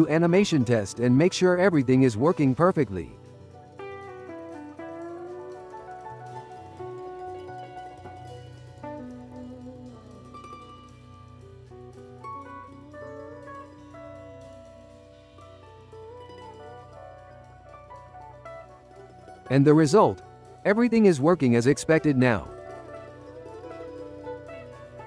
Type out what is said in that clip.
animation test and make sure everything is working perfectly. And the result? Everything is working as expected now.